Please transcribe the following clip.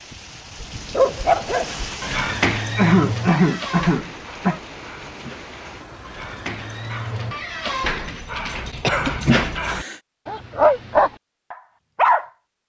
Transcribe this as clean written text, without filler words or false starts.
(no speech)